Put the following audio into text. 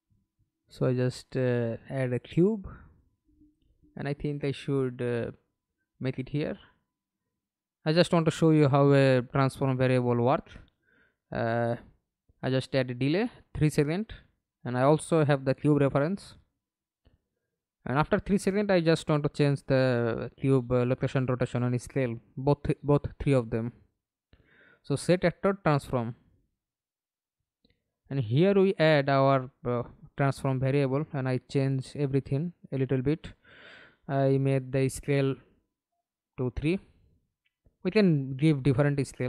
So I just add a cube, and I think I should make it here. I just want to show you how a transform variable works. I just add a delay 3 seconds, and I also have the cube reference. And after 3 seconds, I just want to change the cube location, rotation, and scale, both 3 of them. So set actor transform, and here we add our transform variable, and I change everything a little bit. I made the scale to 3. We can give different scale.